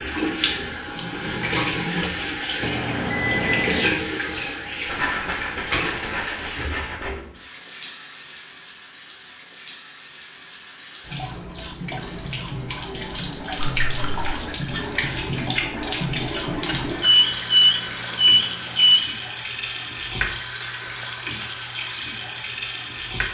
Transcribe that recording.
(no speech)